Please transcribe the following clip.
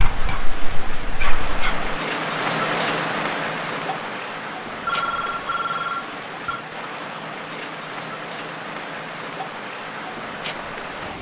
(no speech)